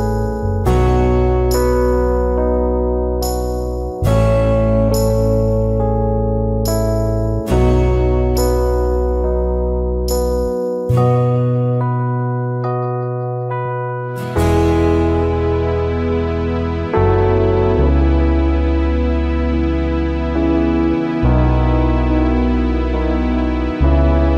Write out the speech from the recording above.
(no speech)